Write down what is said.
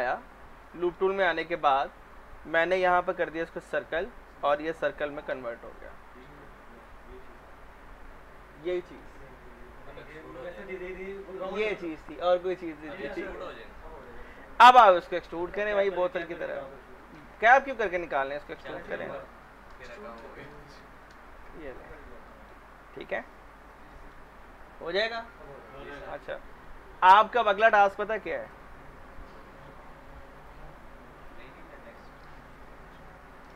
आया, loop tool में आने के बाद मैंने यहाँ पर कर दिया इसको सर्कल और ये सर्कल में कन्वर्ट हो गया। यही चीज़ ये चीज़ थी और कोई चीज़ नहीं थी। अब आप इसको एक्सट्रूड करें वही बोतल की तरह। कैप क्यों करके निकालें, इसको एक्सट्रूड करें। ये ठीक है, हो जाएगा। अच्छा, आपका अगला टास्क पता क्या है?